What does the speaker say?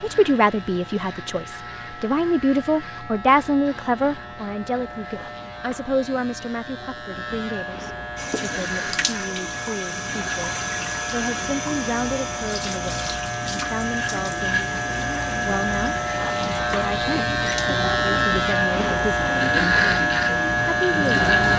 Which would you rather be if you had the choice? Divinely beautiful, or dazzlingly clever, or angelically good? I suppose you are Mr. Matthew Cuthbert of Green Gables, she said in a peculiarly cold feature. They had simply rounded a curve in the road, and found themselves in the alley. Well now, there I can, said Matthew, who was getting a little dizzy. Happy New Year.